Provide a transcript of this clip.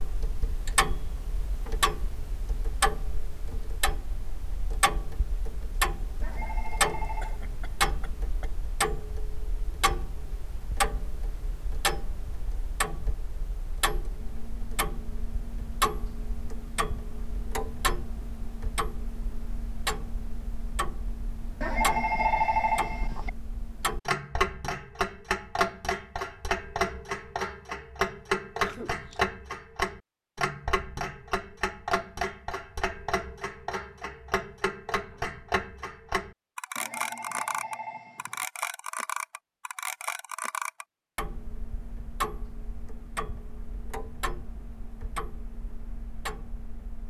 (no speech)